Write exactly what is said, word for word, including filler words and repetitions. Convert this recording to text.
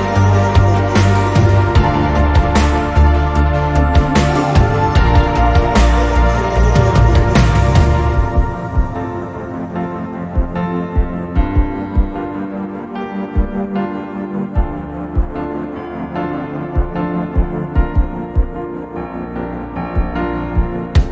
(no speech)